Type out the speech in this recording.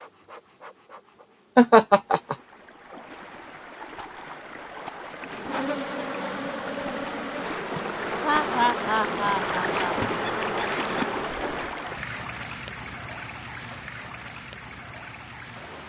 Ha ha ha ha ha ha.